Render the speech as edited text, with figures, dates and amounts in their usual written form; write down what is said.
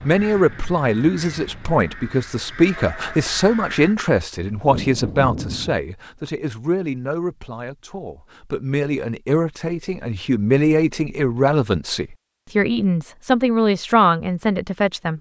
Many a reply loses its point because the speaker is so much interested in what he is about to say that it is really no reply at all, but merely an irritating and humiliating irrelevancy. Your Eatons, something really strong, and send it to fetch them.